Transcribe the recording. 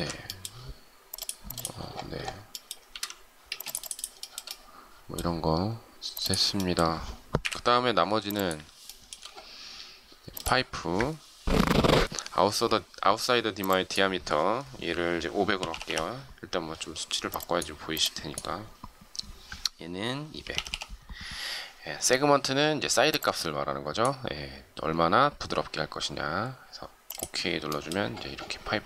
뭐 이런 거 됐습니다. 그 다음에 나머지는 파이프 아웃사이더 디아미터, 얘를 이제 500으로 할게요. 일단 뭐 좀 수치를 바꿔야지 보이실 테니까. 얘는 200. 세그먼트는 이제 사이드 값을 말하는 거죠. 얼마나 부드럽게 할 것이냐. 그래서 OK 눌러주면 이제 이렇게 파이프